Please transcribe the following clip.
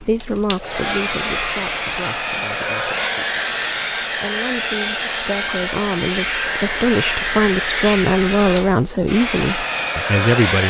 These remarks were greeted with sharp thrust by the authorities, and one seized Scarecrow's arm and was astonished to find the straw man whirl around so easily. As everybody